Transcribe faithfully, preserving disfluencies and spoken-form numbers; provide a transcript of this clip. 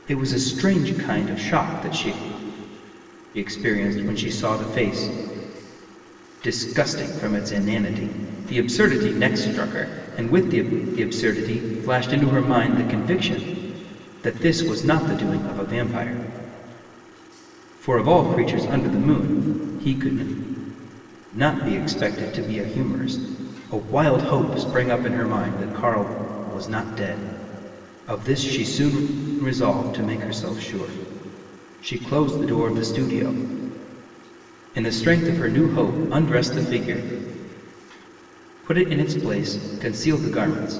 It was a strange kind of shock that she experienced when she saw the face, disgusting from its inanity. The absurdity next struck her, and with the, the absurdity flashed into her mind the conviction that this was not the doing of a vampire. For of all creatures under the moon, he could not be expected to be a humorist. A wild hope sprang up in her mind that Carl was not dead. Of this she soon resolved to make herself sure. She closed the door of the studio. In the strength of her new hope, undressed the figure, put it in its place, concealed the garments,